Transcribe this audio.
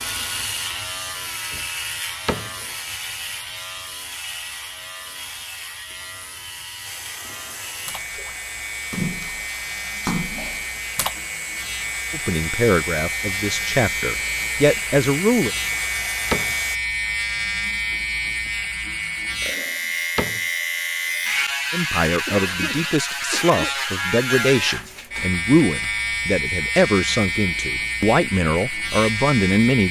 Opening paragraph of this chapter. Yet, as a rule, empire out of the deepest slough of degradation and ruin that it had ever sunk into. White mineral are abundant in many